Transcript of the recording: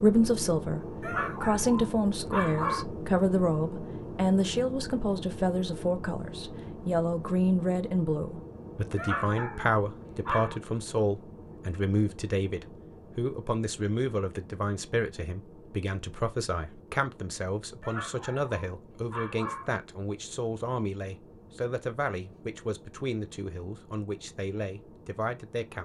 Ribbons of silver, crossing to form squares, covered the robe, and the shield was composed of feathers of 4 colors, yellow, green, red, and blue. But the divine power departed from Saul and removed to David, who, upon this removal of the divine spirit to him, began to prophesy, camped themselves upon such another hill over against that on which Saul's army lay, so that a valley which was between the 2 hills on which they lay divided their camp